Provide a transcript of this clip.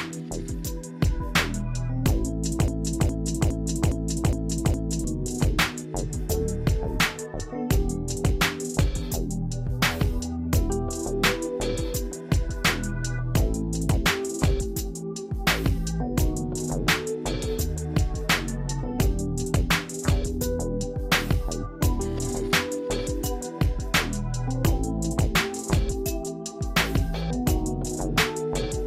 (no speech)